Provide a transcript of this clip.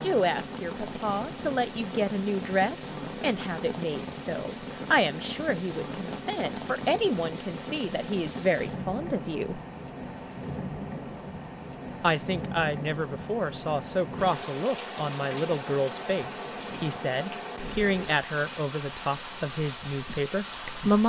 Do ask your papa to let you get a new dress, and have it made so. I am sure he would consent, for any one can see that he is very fond of you." "I think I never before saw so cross a look on my little girl's face," he said, peering at her over the top of his newspaper. "Mamma!"